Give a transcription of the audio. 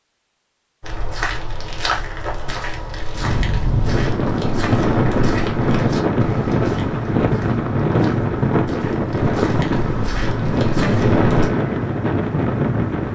(no speech)